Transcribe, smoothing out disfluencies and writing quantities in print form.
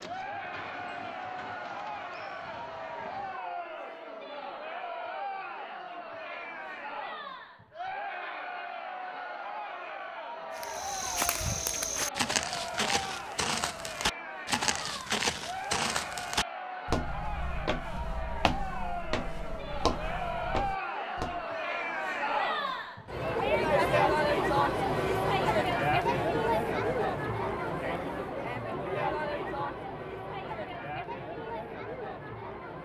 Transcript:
(no speech)